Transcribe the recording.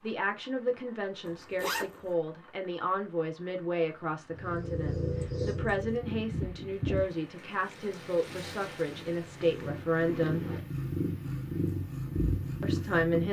The action of the convention scarcely cold, and the envoys midway across the continent, the president hastened to New Jersey to cast his vote for suffrage in a state referendum. First time in history.